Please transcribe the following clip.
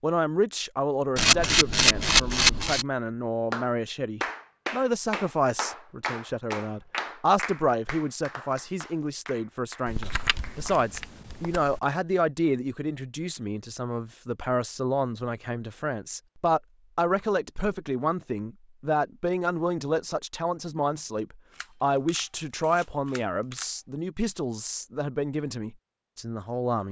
When I am rich, I will order a statue of Chance from Clackmannan or marry a Shetty. No, the sacrifice, returned Chateau Renard. Ask De Brave, he would sacrifice his English steed for a stranger. Besides, you know, I had the idea that you could introduce me into some of the Paris salons when I came to France. But I recollect perfectly one thing, that, being unwilling to let such talents as mine sleep, I wished to try upon the Arabs the new pistols that had been given to me. It's in the whole army.